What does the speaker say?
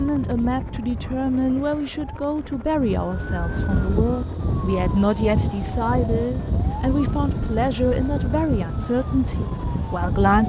and a map to determine where we should go to bury ourselves from the work. We had not yet decided, and we found pleasure in that very uncertainty, while glancing